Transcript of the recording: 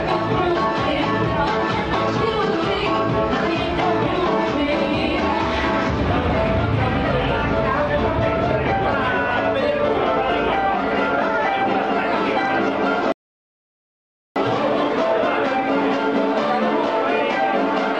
(no speech)